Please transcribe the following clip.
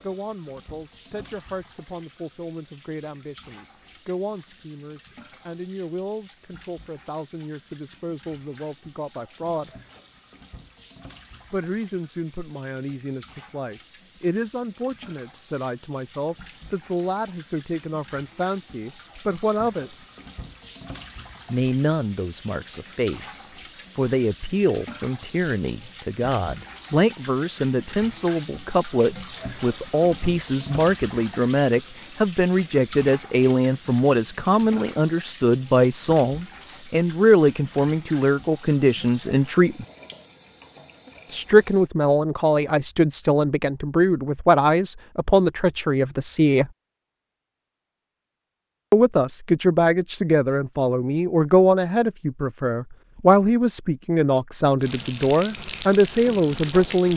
Go on, mortals, set your hearts upon the fulfillment of great ambitions. Go on, schemers, and in your wills, control for 1,000 years the disposal of the wealth you got by fraud. But reason soon put my uneasiness to flight. It is unfortunate, said I to myself, that the lad has so taken our friend's fancy, but what of it? Name none those marks of face, for they appeal from tyranny to God. Blank verse and the 10-syllable couplet, with all pieces markedly dramatic, have been rejected as alien from what is commonly understood by song, and rarely conforming to lyrical conditions and treatment. Stricken with melancholy, I stood still and began to brood, with wet eyes, upon the treachery of the sea. Go with us, get your baggage together and follow me, or go on ahead if you prefer. While he was speaking, a knock sounded at the door, and a sailor with a bristling